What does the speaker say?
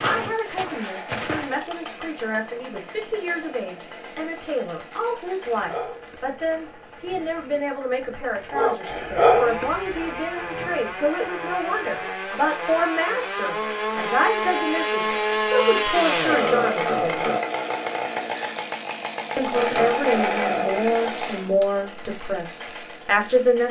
I had a cousin once who turned Methodist preacher after he was 50 years of age and a tailor all his life. But then, he had never been able to make a pair of trousers to fit for as long as he had been in the trade, so it was no wonder. But for master, as I said to Mrs., what would poor Sir John say? Every minute more and more depressed. After the